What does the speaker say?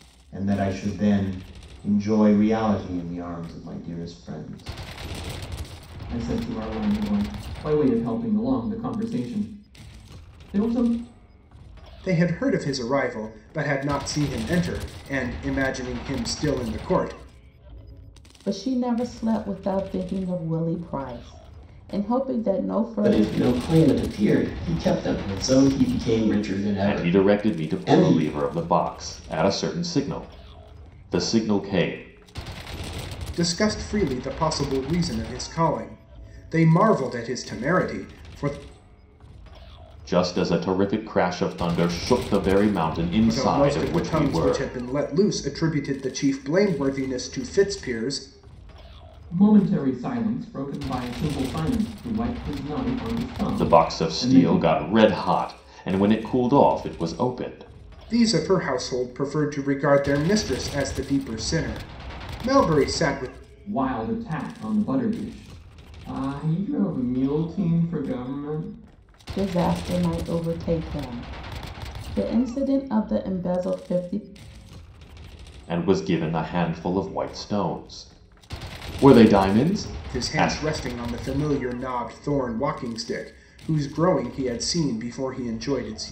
and that I should then enjoy reality in the arms of my dearest friends. I said to our landlord, by way of helping along the conversation. They had heard of his arrival, but had not seen him enter, and imagining him still in the court. But she never slept without thinking of Willie Price, and hoping that no further... But if no claimant appeared, he kept them, and so he became richer than ever. And he directed me to pull the lever of the box at a certain signal. The signal came. Discussed freely the possible reason of his calling. They marveled at his temerity, for... Just as a terrific crash of thunder shook the very mountain inside of which we were. Which had been let loose attributed the chief blameworthiness to Fitzpiers. Momentary silence broken by a simple Simon who wiped his knife on his thumb. The box of steel got red hot, and when it cooled off, it was opened. These of her household preferred to regard their mistress as the deeper sinner. Melbury sat with wild attack on the butter dish. He drove a mule team for government. Disaster might overtake them. The incident of the embezzled 50... and was given a handful of white stones. Were they diamonds? His hands resting on the familiar knobbed thorn walking stick, whose growing he had seen before he enjoyed its